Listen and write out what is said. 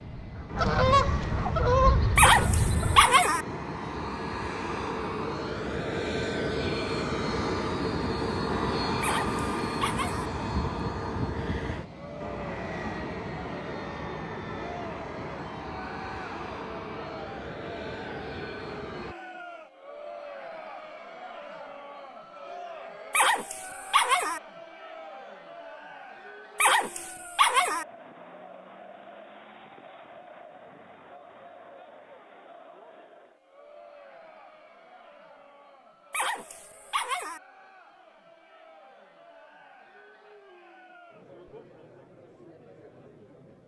(no speech)